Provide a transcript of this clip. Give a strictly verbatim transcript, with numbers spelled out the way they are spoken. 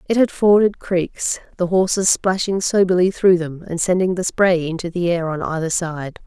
It had forded creeks, the horses splashing soberly through them and sending the spray into the air on either side.